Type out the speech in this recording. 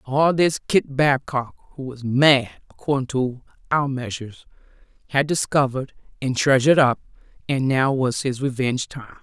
All this, Kit Babcock, who was mad, according to our measures, had discovered and treasured up, and now was his revenge time.